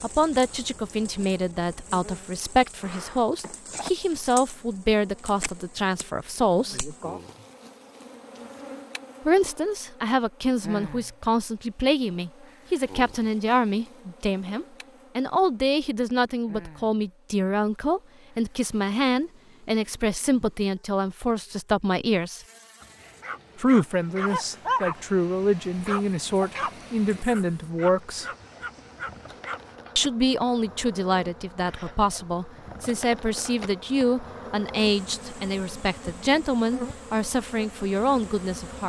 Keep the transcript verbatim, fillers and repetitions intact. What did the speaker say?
Upon that, Chichikov intimated that, out of respect for his host, he himself would bear the cost of the transfer of souls. For instance, I have a kinsman who is constantly plaguing me. He's a captain in the army, damn him, and all day he does nothing but call me dear uncle, and kiss my hand, and express sympathy until I'm forced to stop my ears. True friendliness, like true religion, being in a sort independent of works. Should be only too delighted if that were possible, since I perceive that you, an aged and a respected gentleman, are suffering for your own goodness of heart.